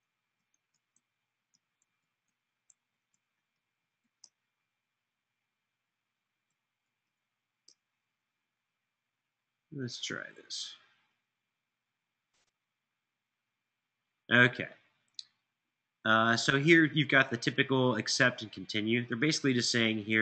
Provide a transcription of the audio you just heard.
Let's try this. Okay. So here you've got the typical accept and continue. They're basically just saying here